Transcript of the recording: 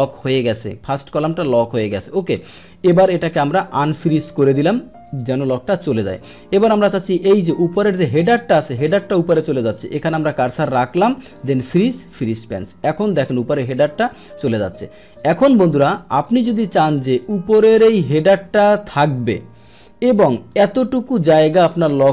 Lock হয়ে গেছে, first কলামটা lock হয়ে গেছে। ওকে, এবার এটাকে আমরা আনফ্রিজ করে দিলাম যেন লকটা চলে যায়। এবার আমরা চাচ্ছি এই যে উপরের যে হেডারটা আছে, হেডারটা উপরে চলে যাচ্ছে, এখানে আমরা কার্সার রাখলাম, দেন ফ্রি স্প্যান্স। এখন দেখেন উপরে হেডারটা চলে যাচ্ছে। এখন বন্ধুরা আপনি যদি চান যে উপরের এই হেডারটা থাকবে এবং এতটুকু জায়গা আপনার লক